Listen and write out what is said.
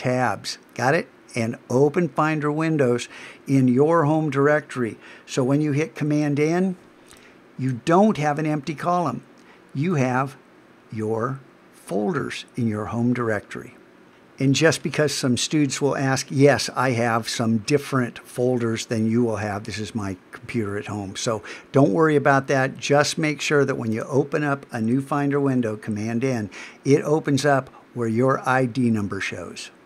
tabs. Got it? And open Finder windows in your home directory. So when you hit Command N, you don't have an empty column. You have your folders in your home directory. And just because some students will ask, yes, I have some different folders than you will have. This is my computer at home. So don't worry about that. Just make sure that when you open up a new Finder window, Command N, it opens up where your ID number shows.